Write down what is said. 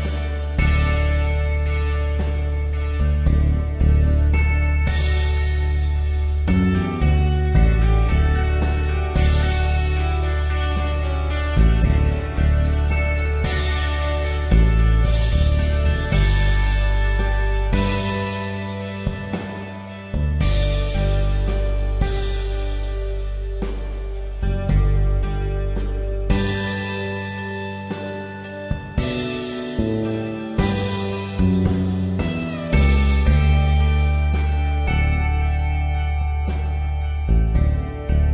(no speech)